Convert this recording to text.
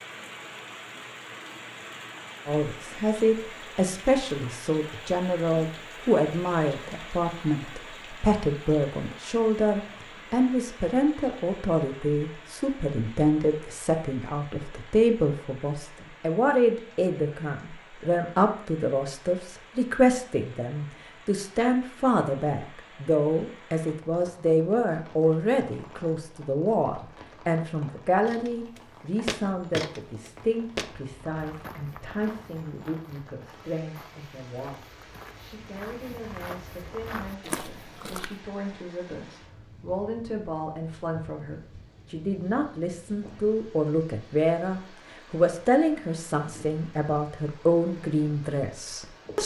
has it, especially so the general, who admired the apartment, patted Berg on the shoulder, and with parental authority superintended the setting out of the table for Boston. A worried aide-de-camp ran up to the Rostovs, requesting them to stand farther back, though, as it was, they were already close to the wall, and from the gallery resounded the distinct, precise, enticingly rhythmical strength of the walk. She carried in her hands the thin handkerchief, which she tore into ribbons, rolled into a ball, and flung from her. She did not listen to or look at Vera, who was telling her something about her own green dress.